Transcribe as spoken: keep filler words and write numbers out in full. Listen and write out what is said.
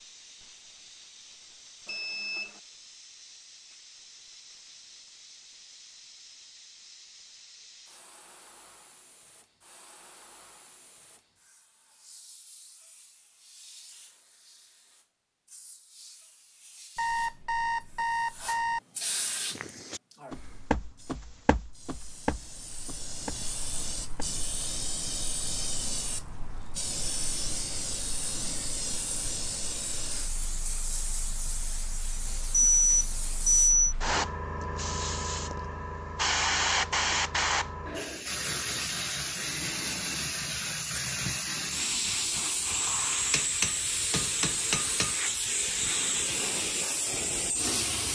(no speech)